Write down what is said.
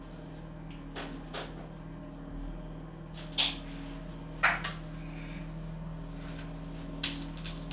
(no speech)